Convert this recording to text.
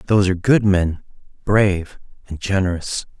Those are good men, brave and generous.